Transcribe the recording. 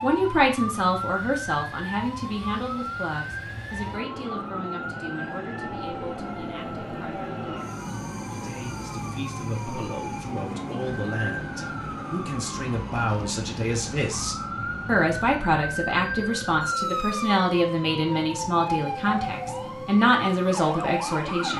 One who prides himself or herself on having to be handled with gloves has a great deal of growing up to do in order to be able to be an active part of the world. Today is the Feast of Apollo throughout all the land. Who can string a bow on such a day as this? As byproducts of active response to the personality of the maiden many small daily contacts, and not as a result of exhortation.